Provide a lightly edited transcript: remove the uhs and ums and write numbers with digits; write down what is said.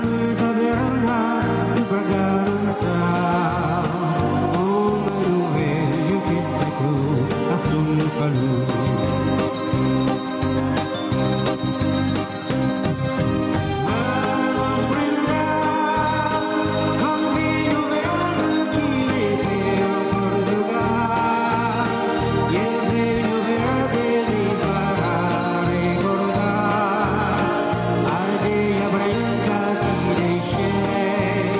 (no speech)